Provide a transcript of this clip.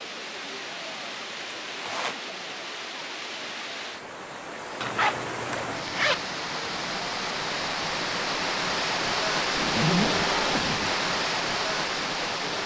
(no speech)